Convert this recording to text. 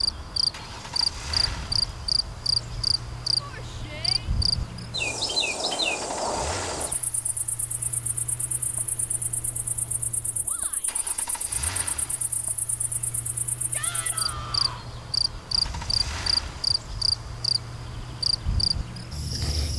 (no speech)